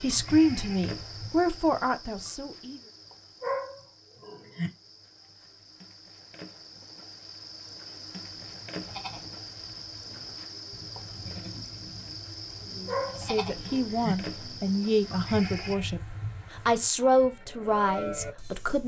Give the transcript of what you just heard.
He screamed to me, "Wherefore art thou so eager?" Save that he won, and ye 100 worship. I strove to rise, but could